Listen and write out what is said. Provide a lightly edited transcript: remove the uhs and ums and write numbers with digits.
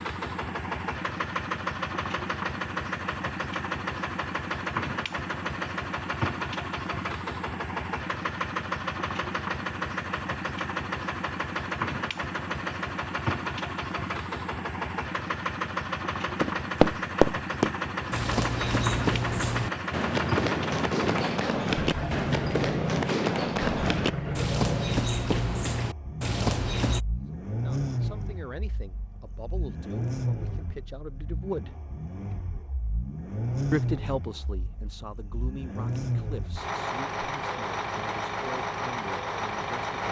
Now, something or anything, a bubble will do, or we can pitch out a bit of wood. Drifted helplessly and saw the gloomy rocky cliffs sweep past me as I was hurled onward in an aggressive